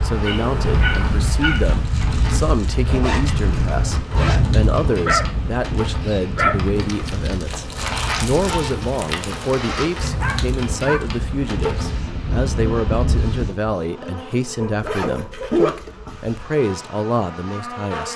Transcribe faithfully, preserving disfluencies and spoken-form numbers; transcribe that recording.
So they mounted and pursued them, some taking the eastern pass, and others that which led to the Wady of Emmet. Nor was it long before the apes came in sight of the fugitives, as they were about to enter the valley, and hastened after them, and praised Allah the Most Highest.